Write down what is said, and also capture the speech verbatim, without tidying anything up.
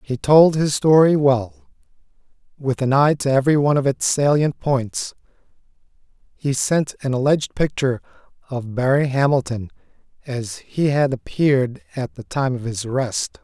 He told his story well, with an eye to every one of its salient points. He sent an alleged picture of Barry Hamilton as he had appeared at the time of his arrest.